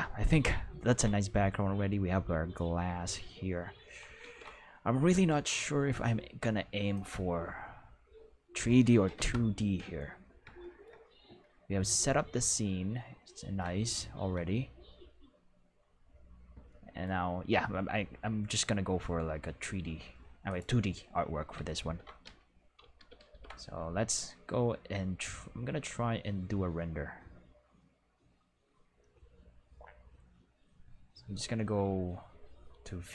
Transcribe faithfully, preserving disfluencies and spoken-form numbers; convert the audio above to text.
I think that's a nice background already. We have our glass here. I'm really not sure if I'm gonna aim for three D or two D here. We have set up the scene. It's nice already. And now, yeah, I, I'm just gonna go for like a three D, I mean two D artwork for this one. So let's go and tr I'm gonna try and do a render. So I'm just gonna go to